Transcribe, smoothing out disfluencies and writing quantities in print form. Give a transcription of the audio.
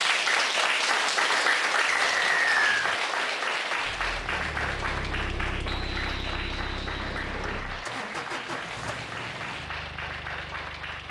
(no speech)